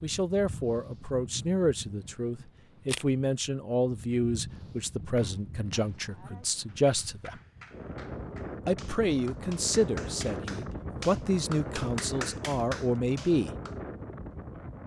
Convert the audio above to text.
We shall therefore approach nearer to the truth if we mention all the views which the present conjuncture could suggest to them. I pray you consider, said he, what these new counsels are or may be.